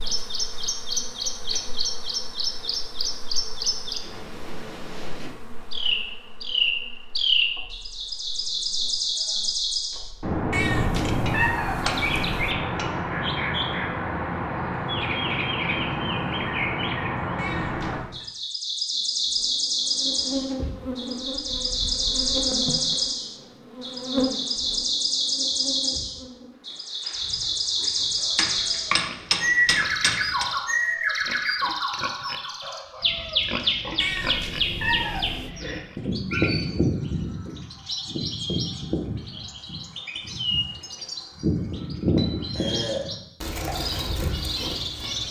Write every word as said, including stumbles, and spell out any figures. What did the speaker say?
(no speech)